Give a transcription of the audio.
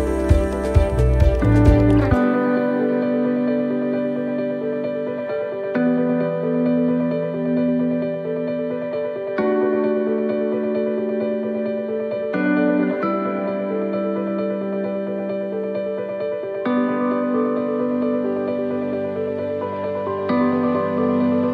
(no speech)